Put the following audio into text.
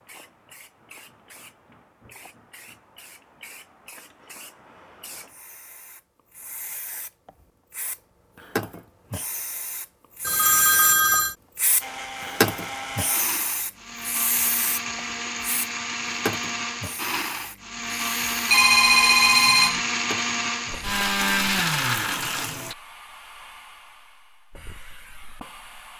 (no speech)